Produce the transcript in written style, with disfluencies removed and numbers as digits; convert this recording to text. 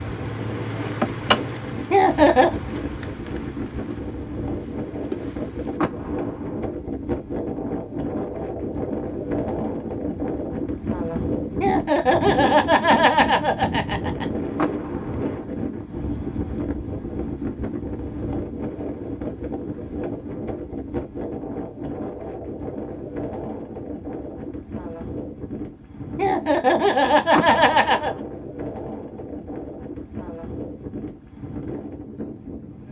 Alah.